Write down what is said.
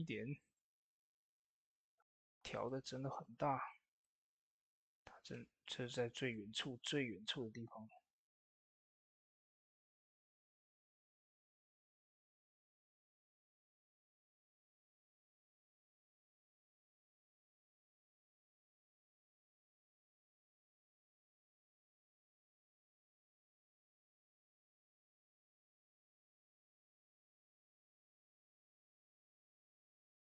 点调的真的很大，这是在最远处的地方。